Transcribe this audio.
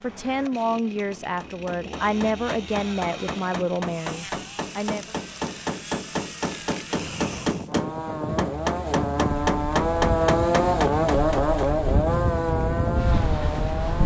For 10 long years afterward, I never again met with my little Mary.